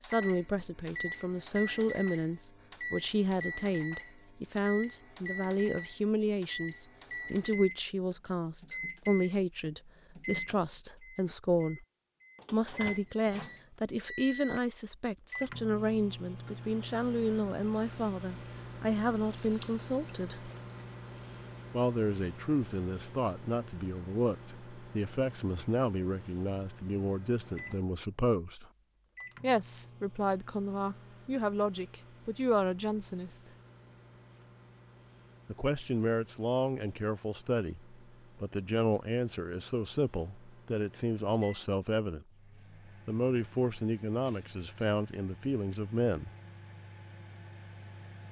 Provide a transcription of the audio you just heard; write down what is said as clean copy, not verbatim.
Suddenly precipitated from the social eminence which he had attained, he found in the valley of humiliations into which he was cast only hatred, distrust, and scorn. Must I declare that if even I suspect such an arrangement between Chanlouineau and my father, I have not been consulted? While there is a truth in this thought not to be overlooked, the effects must now be recognized to be more distant than was supposed. Yes, replied Conrad, you have logic, but you are a Jansenist. The question merits long and careful study, but the general answer is so simple that it seems almost self-evident. The motive force in economics is found in the feelings of men.